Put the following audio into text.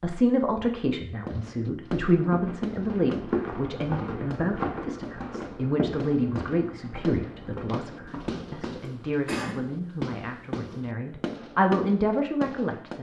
A scene of altercation now ensued between Robinson and the lady, which ended in a bout of fisticuffs, in which the lady was greatly superior to the philosopher. Best and dearest of women whom I afterwards married, I will endeavor to recollect them